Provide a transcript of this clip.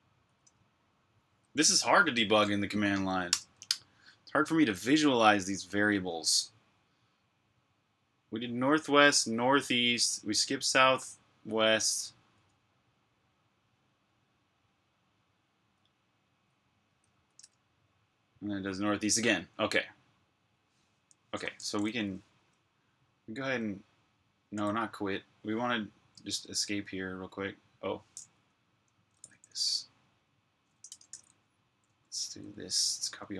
This is hard to debug in the command line. It's hard for me to visualize these variables. We did northwest, northeast. We skipped southwest. And then it does northeast again. Okay. Okay, so we can go ahead and, no, not quit. We want to just escape here real quick. Oh, like this. Let's do this. Let's copy